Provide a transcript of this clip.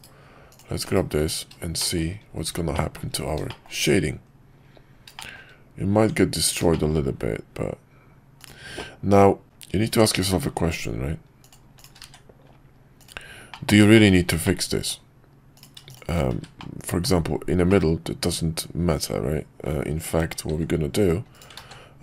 Let's grab this and see what's gonna happen to our shading. It might get destroyed a little bit, but now you need to ask yourself a question, right? Do you really need to fix this? For example, in the middle, it doesn't matter, right? In fact, what we're gonna do,